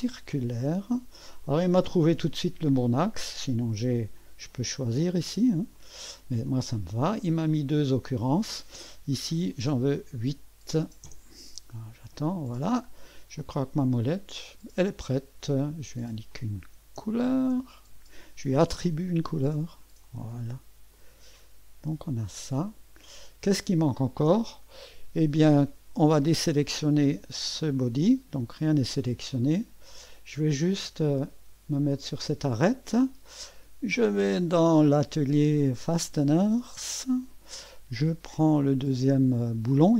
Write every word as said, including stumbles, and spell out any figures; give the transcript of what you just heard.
circulaire. Alors il m'a trouvé tout de suite le bon axe, sinon j'ai, je peux choisir ici, hein. Mais moi ça me va. Il m'a mis deux occurrences. Ici j'en veux huit. J'attends, voilà. Je crois que ma molette, elle est prête. Je lui indique une couleur. Je lui attribue une couleur. Voilà. Donc on a ça. Qu'est-ce qui manque encore? Eh bien, on va désélectionner ce body. Donc rien n'est sélectionné. Je vais juste me mettre sur cette arête. Je vais dans l'atelier Fasteners. Je prends le deuxième boulon.